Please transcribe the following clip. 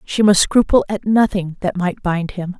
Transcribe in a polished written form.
She must scruple at nothing that might bind him.